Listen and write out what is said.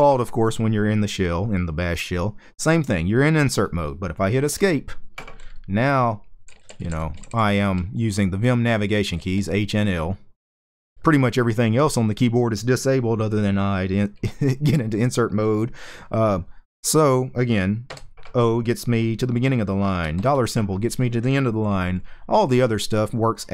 default, of course, when you're in the shell, in the bash shell, same thing. You're in insert mode. But if I hit escape, now, you know, I am using the Vim navigation keys, H and L. Pretty much everything else on the keyboard is disabled other than I get into insert mode. So again, O gets me to the beginning of the line. $ symbol gets me to the end of the line. All the other stuff works